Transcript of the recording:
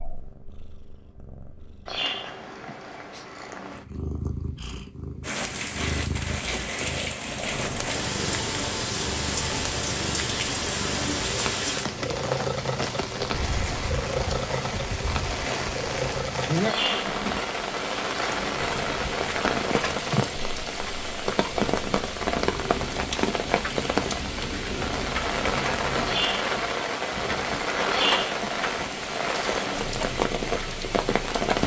(no speech)